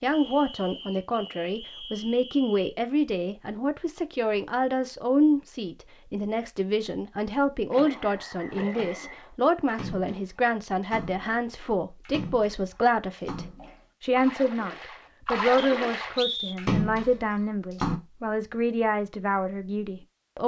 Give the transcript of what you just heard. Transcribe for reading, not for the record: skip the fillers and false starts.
Young Wharton, on the contrary, was making way every day, and what with securing Alda's own seat in the next division and helping old Dodgson in this, Lord Maxwell and his grandson had their hands full. Dick Boyce was glad of it. She answered not, but rode her horse close to him and lighted down nimbly, while his greedy eyes devoured her beauty.